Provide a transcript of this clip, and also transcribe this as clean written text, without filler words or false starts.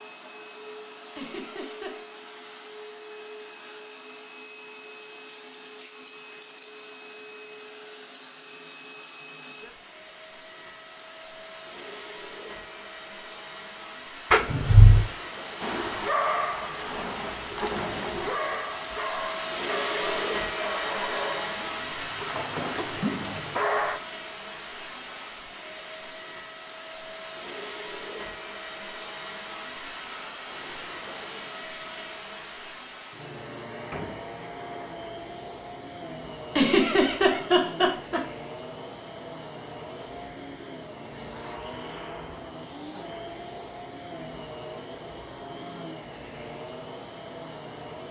(no speech)